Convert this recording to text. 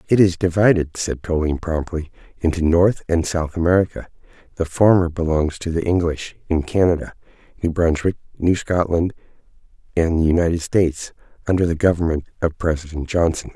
"It is divided," said Toline promptly, "into North and South America. The former belongs to the English in Canada, New Brunswick, New Scotland, and the United States, under the government of President Johnson.